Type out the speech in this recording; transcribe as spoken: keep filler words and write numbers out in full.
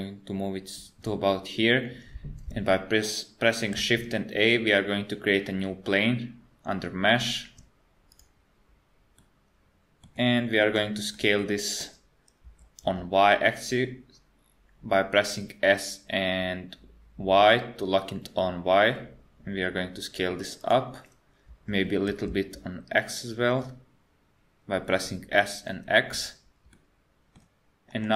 to move it to about here, and by press, pressing Shift and A we are going to create a new plane under Mesh, and we are going to scale this on Y axis by pressing S and Y to lock it on Y, and we are going to scale this up, maybe a little bit on X as well by pressing S and X. And